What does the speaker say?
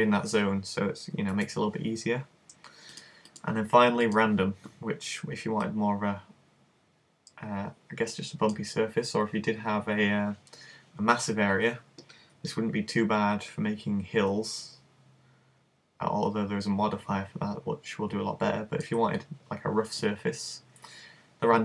in that zone, so it's, you know, makes it a little bit easier. And then finally random, which if you wanted more of a I guess just a bumpy surface, or if you did have a massive area, this wouldn't be too bad for making hills, although there's a modifier for that which will do a lot better. But if you wanted like a rough surface, the random